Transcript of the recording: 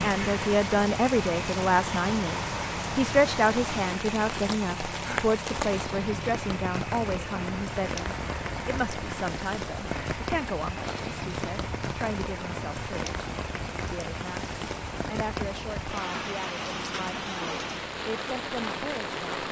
and as he had done every day for the last 9 years, he stretched out his hand without getting up, towards the place where his dressing gown always hung in his bedroom. "It must be some time, though. It can't go on like this," he said, trying to give himself courage. "The others have." And after a short pause he added with a sly smile, "They've sent some clothes down.